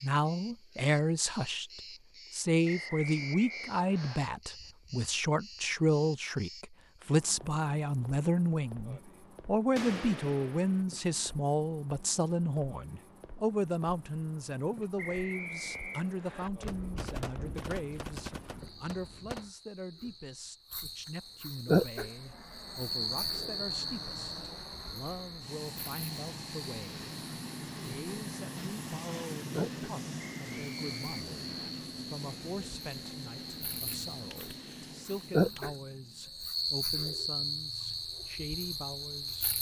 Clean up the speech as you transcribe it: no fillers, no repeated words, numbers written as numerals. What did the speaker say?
Now air is hushed, save where the weak-eyed bat, with short, shrill shriek, flits by on leathern wing, or where the beetle winds his small but sullen horn, over the mountains and over the waves, under the fountains and under the graves, under floods that are deepest, which Neptune obey, over rocks that are steepest, love will find out the way. Days that we borrow no part of their good morrow, from a forespent night of sorrow, silken hours, open suns, shady bowers,